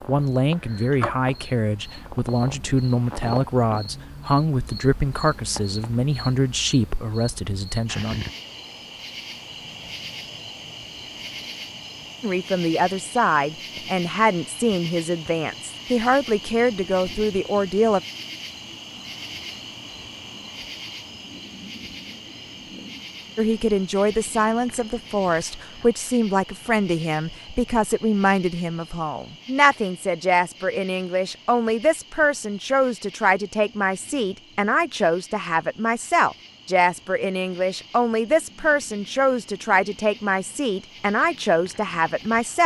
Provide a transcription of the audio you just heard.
One lank and very high carriage with longitudinal metallic rods hung with the dripping carcasses of many hundred sheep arrested his attention under. From the other side and hadn't seen his advance. He hardly cared to go through the ordeal of he could enjoy the silence of the forest, which seemed like a friend to him because it reminded him of home. "Nothing," said Jasper in English, "only this person chose to try to take my seat, and I chose to have it myself." Jasper in English, "only this person chose to try to take my seat, and I chose to have it myself."